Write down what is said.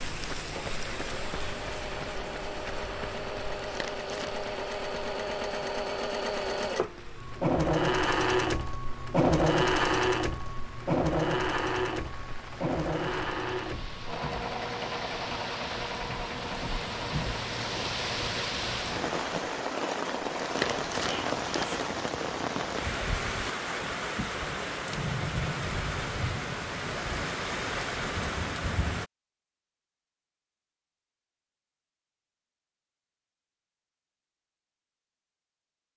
(no speech)